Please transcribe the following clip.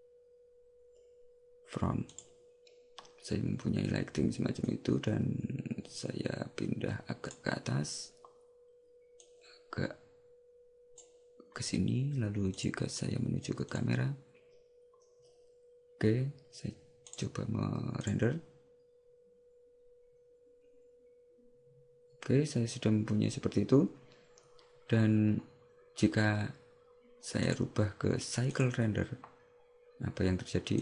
from. Saya mempunyai lighting semacam itu, dan saya pindah agak ke atas, agak ke sini. Lalu jika saya menuju ke kamera, oke, saya coba merender. Oke, saya sudah mempunyai seperti itu. Dan jika saya rubah ke cycle render, apa yang terjadi?